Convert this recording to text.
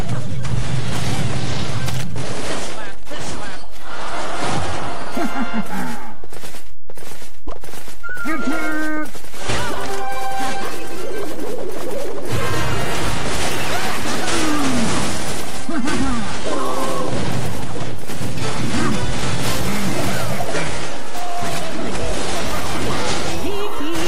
(no speech)